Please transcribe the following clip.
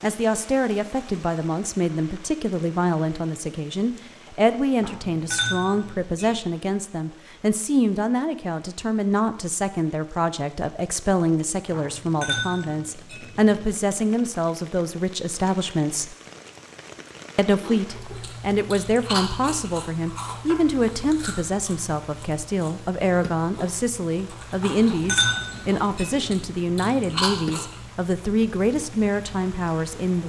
As the austerity affected by the monks made them particularly violent on this occasion, Edwy entertained a strong prepossession against them, and seemed on that account determined not to second their project of expelling the seculars from all the convents, and of possessing themselves of those rich establishments. He had no fleet, and it was therefore impossible for him even to attempt to possess himself of Castile, of Aragon, of Sicily, of the Indies, in opposition to the united navies of the three greatest maritime powers in the